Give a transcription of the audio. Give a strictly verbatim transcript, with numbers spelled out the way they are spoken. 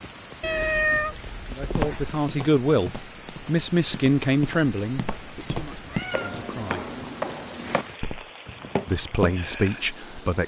They thought with hearty goodwill. Miss Miskin came trembling, but too much to cry. This plain speech, both